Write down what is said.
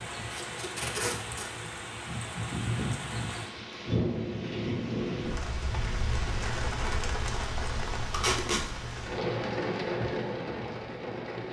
(no speech)